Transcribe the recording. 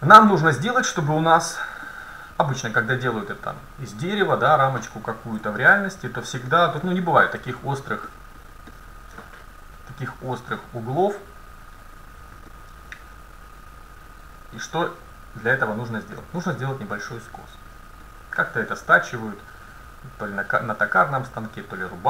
нам нужно сделать, чтобы у нас, обычно, когда делают это из дерева, да, рамочку какую-то в реальности, то всегда, тут не бывает таких острых углов. И что для этого нужно сделать? Нужно сделать небольшой скос. Как-то это стачивают, то ли на токарном станке, то ли рубашкой.